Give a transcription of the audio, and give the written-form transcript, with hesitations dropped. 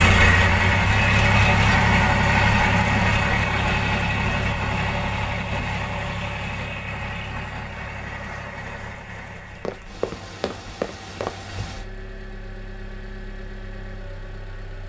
(no speech)